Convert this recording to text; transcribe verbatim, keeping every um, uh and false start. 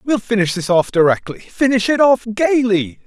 We'll finish this off directly. Finish it off gaily!